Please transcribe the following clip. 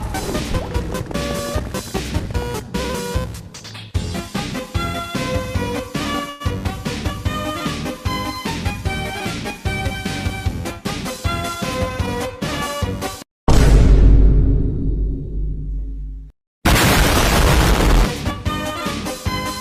(no speech)